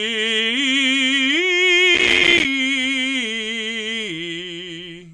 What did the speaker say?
(no speech)